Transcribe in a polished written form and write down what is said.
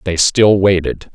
They still waited.